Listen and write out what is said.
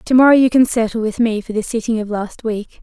Tomorrow you can settle with me for the sitting of last week.